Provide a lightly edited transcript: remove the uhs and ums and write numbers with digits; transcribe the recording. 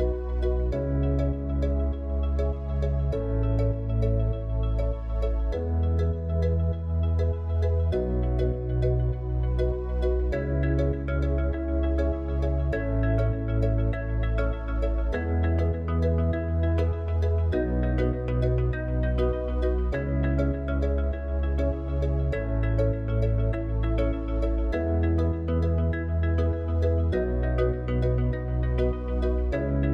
(no speech)